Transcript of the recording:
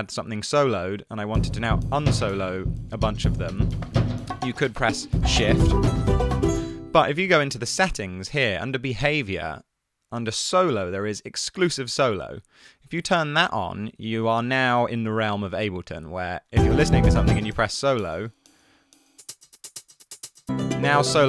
something soloed and I wanted to now unsolo a bunch of them, you could press Shift. But if you go into the settings here, under behavior, under solo, there is exclusive solo. If you turn that on, you are now in the realm of Ableton, where if you're listening to something and you press solo, now solo